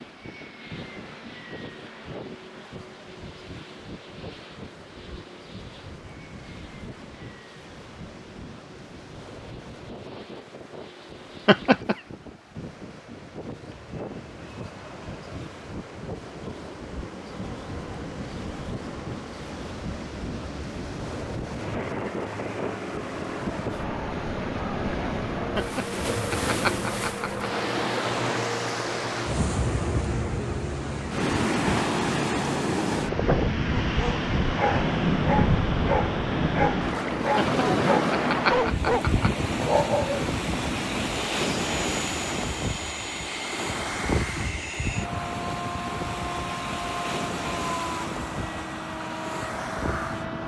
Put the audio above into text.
(no speech)